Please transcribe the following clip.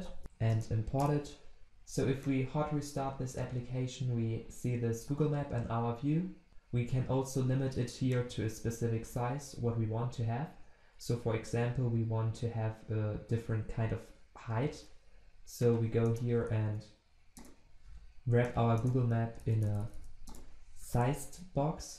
and import it. So if we hot restart this application, we see this Google Map and our view. We can also limit it here to a specific size, what we want to have. So for example, we want to have a different kind of height. So we go here and wrap our Google Map in a sized box.